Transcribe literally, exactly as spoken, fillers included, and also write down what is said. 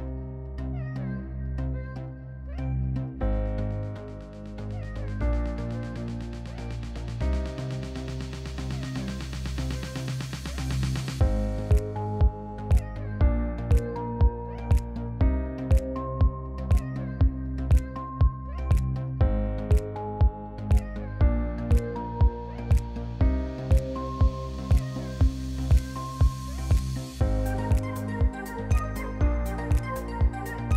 (no speech)